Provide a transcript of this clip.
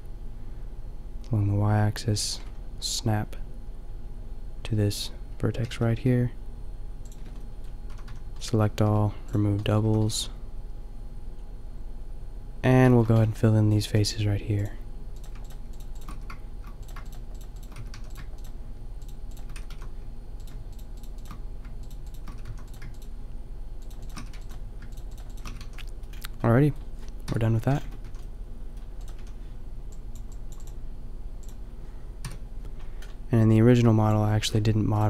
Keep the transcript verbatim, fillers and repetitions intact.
along the y-axis, snap to this vertex right here. Select all, remove doubles, and we'll go ahead and fill in these faces right here. Alrighty, we're done with that. And in the original model, I actually didn't model